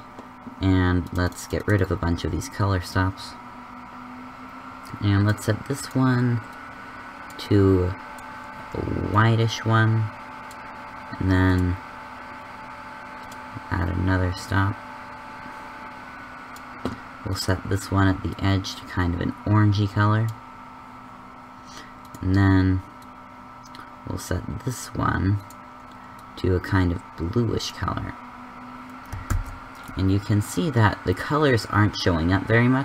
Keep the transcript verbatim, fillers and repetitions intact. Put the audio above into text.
And let's get rid of a bunch of these color stops. And let's set this one to a whitish one. And then add another stop. We'll set this one at the edge to kind of an orangey color. And then we'll set this one to a kind of bluish color. And you can see that the colors aren't showing up very much.